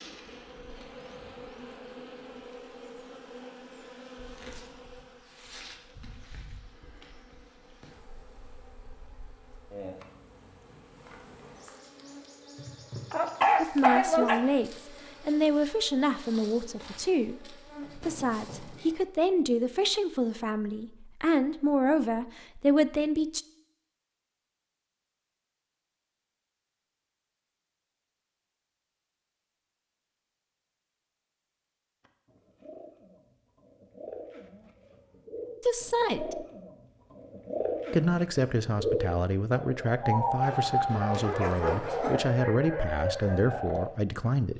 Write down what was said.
With nice long legs, and there were fish enough in the water for two. Besides, he could then do the fishing for the family, and, moreover, there would then be the sight. Could not accept his hospitality without retracting 5 or 6 miles of the road which I had already passed, and therefore I declined it.